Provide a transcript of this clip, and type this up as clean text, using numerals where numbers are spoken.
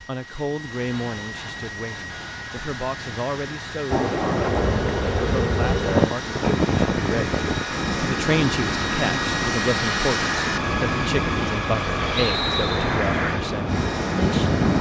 On a cold, grey morning she stood waiting, with her boxes already stowed in the cargo hold, until the last of the market food should be ready. The train she was to catch was of less importance than the chickens and butter and eggs that were to be offered for sale. "May she?"